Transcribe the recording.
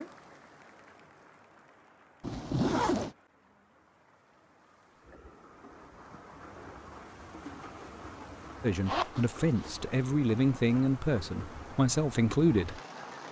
And offence to every living thing and person, myself included.